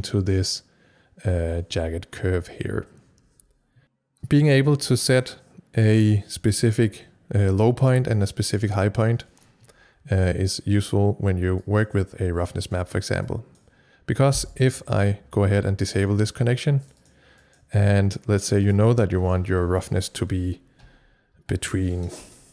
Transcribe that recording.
to this jagged curve here. Being able to set a specific low point and a specific high point is useful when you work with a roughness map, for example. Because if I go ahead and disable this connection, and let's say you know that you want your roughness to be between